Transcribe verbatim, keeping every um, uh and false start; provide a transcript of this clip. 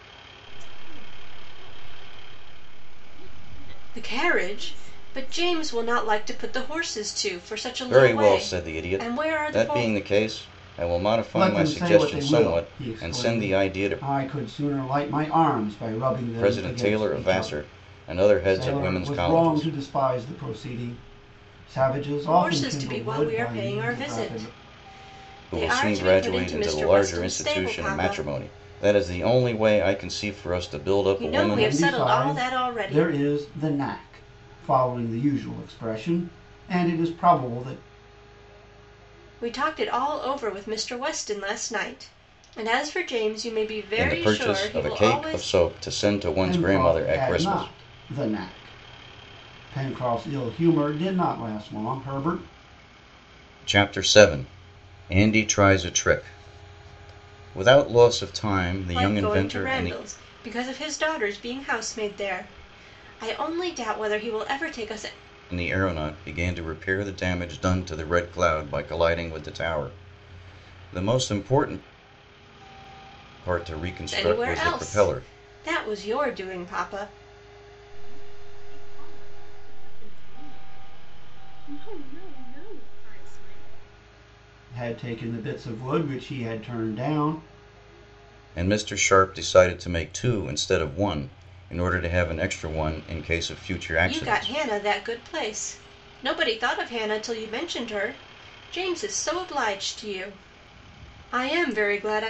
The carriage? But James will not like to put the horses to for such a little way. Very well, said the idiot. And where are the That being the case, I will modify my suggestion somewhat and send the idea to I could sooner light my arms by rubbing them President Taylor of Vassar and other heads of women's colleges. It was wrong to despise the proceeding. Savages often horses to be while we are paying our visit. Who will soon graduate into the larger institution of matrimony. That is the only way I can see for us to build up a woman. You know, we have settled all that already. There is the knack, following the usual expression, and it is probable that... We talked it all over with Mister Weston last night. And as for James, you may be very sure he will always... In the purchase of a cake of soap to send to one's grandmother at Christmas. Not the knack. Pencroft's ill humor did not last long, Herbert. Chapter seven. Andy Tries a Trick. Without loss of time, the like young inventor and the... because of his daughter's being housemaid there. I only doubt whether he will ever take us... And the aeronaut began to repair the damage done to the Red Cloud by colliding with the tower. The most important part to reconstruct Anywhere was else. the propeller. That was your doing, Papa. No, no, no, cried Smike. Had taken the bits of wood which he had turned down. And Mister Sharp decided to make two instead of one, in order to have an extra one in case of future accidents. You got Hannah that good place. Nobody thought of Hannah till you mentioned her. James is so obliged to you. I am very glad I